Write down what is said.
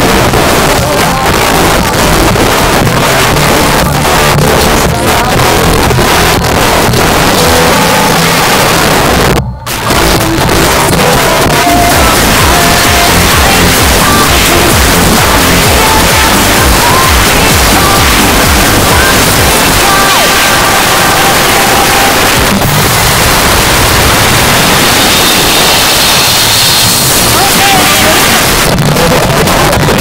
(no speech)